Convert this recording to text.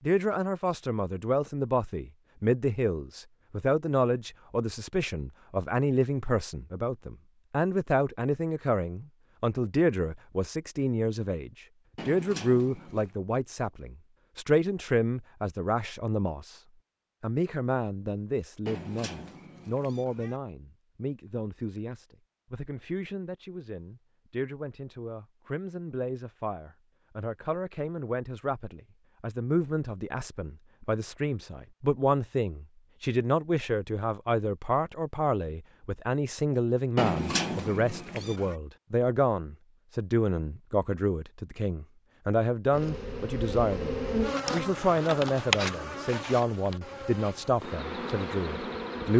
Deirdre and her foster mother dwelt in the bothy, mid the hills, without the knowledge or the suspicion of any living person about them, and without anything occurring until Deirdre was 16 years of age. Deirdre grew like the white sapling, straight and trim as the rash on the moss. A meeker man than this lived never, nor a more benign, meek though enthusiastic. With the confusion that she was in, Deirdre went into a crimson blaze of fire, and her colour came and went as rapidly as the movement of the aspen by the stream side. But one thing, she did not wish her to have either part or parley with any single living man of the rest of the world. "They are gone," said Duanan Gacha Druid to the king, "and I have done what you desired me. We shall try another method on them, since yon one did not stop them," said the druid.